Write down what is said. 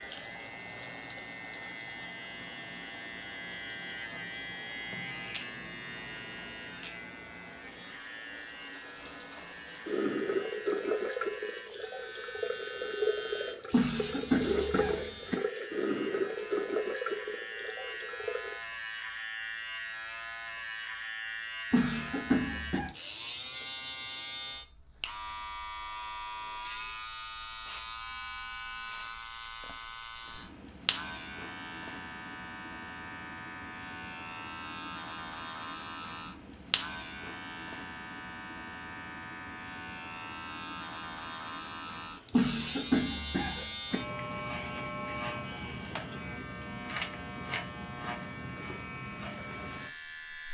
(no speech)